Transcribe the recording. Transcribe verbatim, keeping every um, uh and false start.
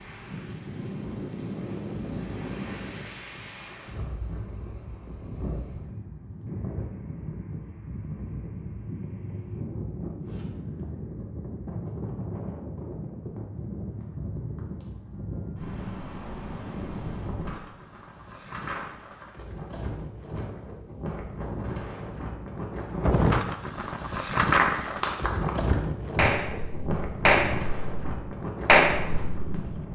(no speech)